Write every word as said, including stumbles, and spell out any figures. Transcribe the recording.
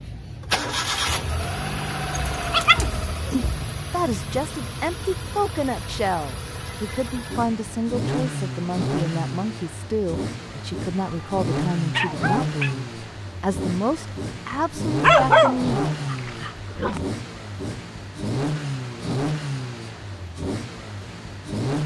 That is just an empty coconut shell. We couldn't find a single trace of the monkey in that monkey stew, but she could not recall the time when she did not breathe. As the most absolute happening.